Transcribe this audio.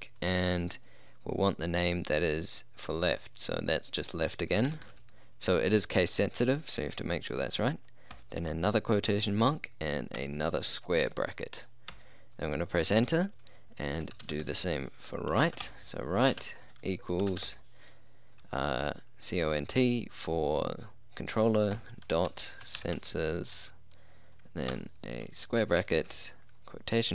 and we'll want the name that is for left, so that's just left again. So it is case sensitive, so you have to make sure that's right. Then another quotation mark and another square bracket. I'm going to press enter and do the same for right. So right equals CONT for controller dot sensors, then a square bracket, quotation